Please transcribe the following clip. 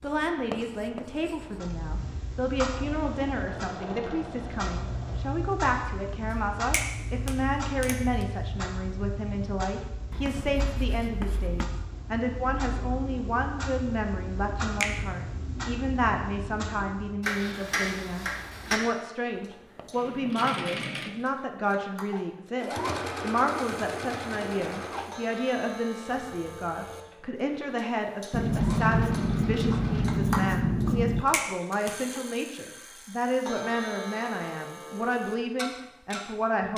The landlady is laying the table for them now. There'll be a funeral dinner or something. The priest is coming. Shall we go back to it, Karamazov? If a man carries many such memories with him into life, he is safe to the end of his days. And if one has only one good memory left in one's heart, even that may sometime be the means of saving us. And what's strange, what would be marvelous, is not that God should really exist. The marvel is that such an idea, the idea of the necessity of God, could enter the head of such a savage, vicious beast as man. He is possible, my essential nature. That is what manner of man I am, what I believe in, and for what I hope.